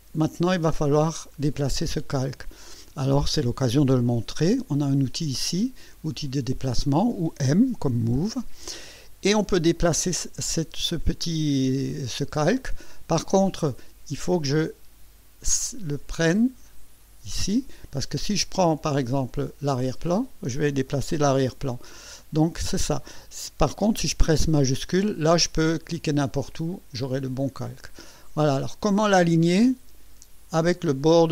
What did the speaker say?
Maintenant, il va falloir déplacer ce calque. Alors, c'est l'occasion de le montrer. On a un outil ici, outil de déplacement, ou M comme Move. Et on peut déplacer ce calque. Par contre, il faut que je le prenne ici, parce que si je prends par exemple l'arrière-plan, je vais déplacer l'arrière-plan. Donc c'est ça. Par contre, si je presse majuscule, là je peux cliquer n'importe où, j'aurai le bon calque. Voilà, alors comment l'aligner avec le bord